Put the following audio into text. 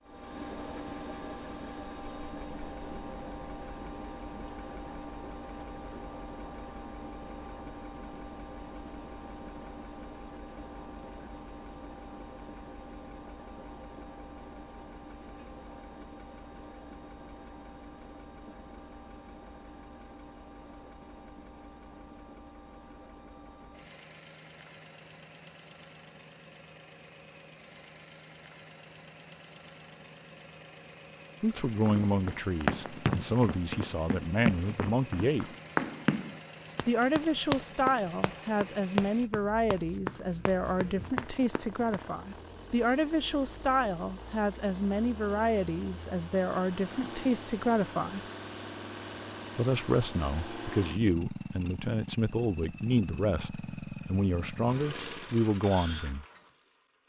Roots were growing among the trees, and some of these he saw that Manu, the monkey, ate. The artificial style has as many varieties as there are different tastes to gratify. The artificial style has as many varieties as there are different tastes to gratify. Let us rest now, because you and Lieutenant Smith Oldwick need the rest, and when you are stronger, we will go on again.